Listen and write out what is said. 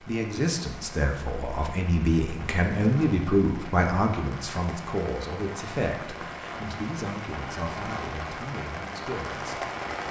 The existence, therefore, of any being can only be proved by arguments from its cause or its effect, and these arguments are founded entirely on experience.